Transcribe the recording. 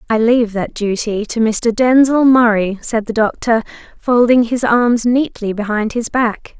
"I leave that duty to Mr. Denzil Murray," said the doctor, folding his arms neatly behind his back.